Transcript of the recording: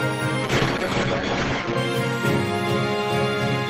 (no speech)